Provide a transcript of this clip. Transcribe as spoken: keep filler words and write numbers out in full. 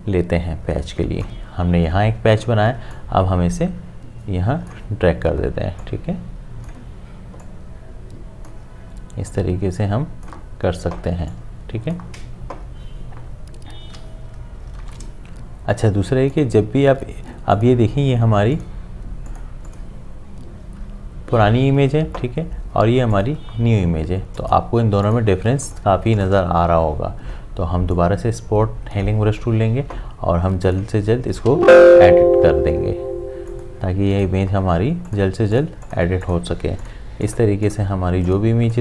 लेते हैं पैच के लिए। हमने यहाँ एक पैच बनाया, अब हम इसे यहाँ ड्रैग कर देते हैं। ठीक है, इस तरीके से हम कर सकते हैं। ठीक है, अच्छा दूसरा है कि जब भी आप अब ये देखिए, ये हमारी पुरानी इमेज है। ठीक है, और ये हमारी न्यू इमेज है, तो आपको इन दोनों में डिफरेंस काफ़ी नज़र आ रहा होगा। तो हम दोबारा से स्पॉट हेलिंग ब्रश टूल लेंगे और हम जल्द से जल्द इसको एडिट कर देंगे ताकि ये इमेज हमारी जल्द से जल्द एडिट हो सके। इस तरीके से हमारी जो भी इमेज